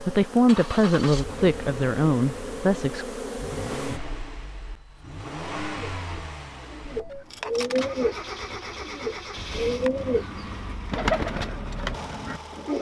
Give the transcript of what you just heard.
but they formed a pleasant little clique of their own, less